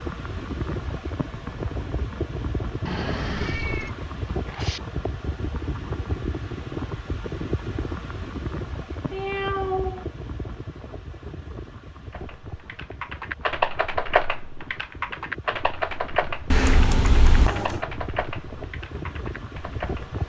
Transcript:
Meow.